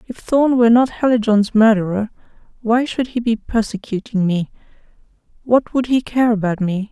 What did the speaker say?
If Thorn were not Hallijohn's murderer, why should he be persecuting me? What would he care about me?